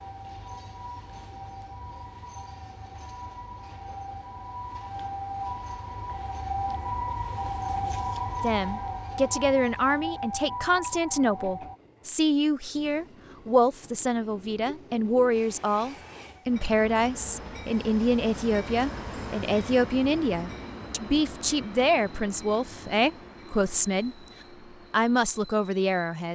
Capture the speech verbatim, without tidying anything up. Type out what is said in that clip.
Them, get together an army and take Constantinople. See you here, Wolf the son of Ovida, and warriors all, in Paradise, in Indian Ethiopia, in Ethiopian India. Beef cheap there, Prince Wolf, eh? Quoth Smid. I must look over the arrowhead.